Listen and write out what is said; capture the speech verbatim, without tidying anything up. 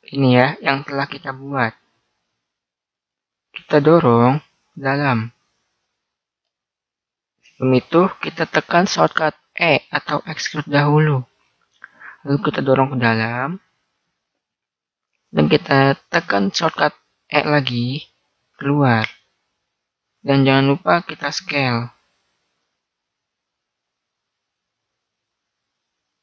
ini ya yang telah kita buat. Kita dorong ke dalam. Sebelum itu kita tekan shortcut E atau extrude dahulu. Lalu kita dorong ke dalam. Dan kita tekan shortcut E lagi, keluar. Dan jangan lupa kita scale.